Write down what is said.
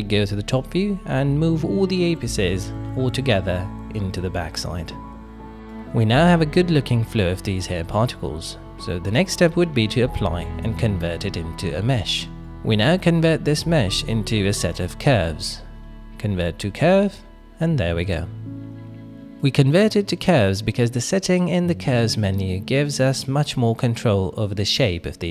Go to the top view and move all the apices all together into the backside. We now have a good looking flow of these hair particles, so the next step would be to apply and convert it into a mesh. We now convert this mesh into a set of curves. Convert to curve, and there we go. We convert it to curves because the setting in the curves menu gives us much more control over the shape of the